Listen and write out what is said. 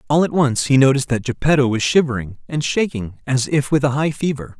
All at once he noticed that Geppetto was shivering and shaking as if with a high fever.